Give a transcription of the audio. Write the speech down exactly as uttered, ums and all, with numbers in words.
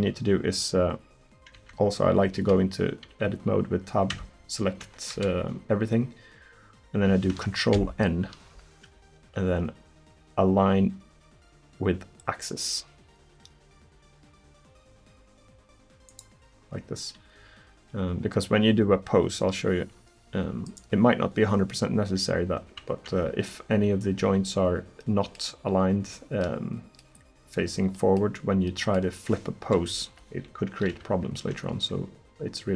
need to do is uh, also I like to go into edit mode with tab, select uh, everything, and then I do control N, and then align with axis, like this. Um, because when you do a pose, I'll show you, um, it might not be one hundred percent necessary that, but uh, if any of the joints are not aligned um, facing forward, when you try to flip a pose, it could create problems later on, so it's really